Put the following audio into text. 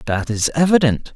That is evident.